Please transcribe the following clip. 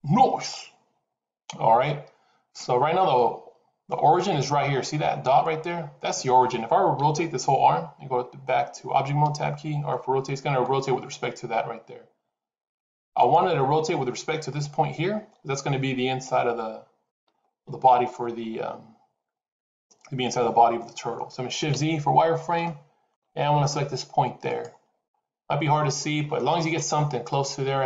north. All right. So right now the origin is right here. See that dot right there? That's the origin. If I were to rotate this whole arm and go back to object mode tab key, or if I rotate, it's going to rotate with respect to that right there. I wanted to rotate with respect to this point here. That's going to be the inside of the body for the inside of the body of the turtle. So I'm going to Shift Z for wireframe, and I want to select this point there. Might be hard to see, but as long as you get something close to there,